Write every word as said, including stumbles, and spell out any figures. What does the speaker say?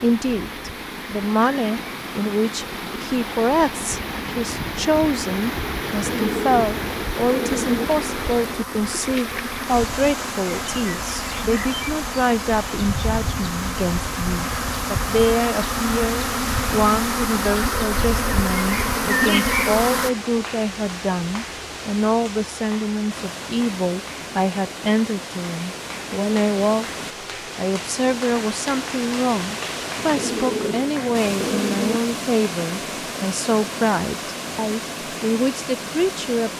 Indeed, the manner in which he corrects his chosen must be felt, or it is impossible to conceive how dreadful it is. They did not rise up in judgment against me, but there appeared one universal testimony against all the good I had done, and all the sentiments of evil I had entertained. When I walked, I observed there was something wrong. If I spoke any way in my own favor, I saw pride, in which the creature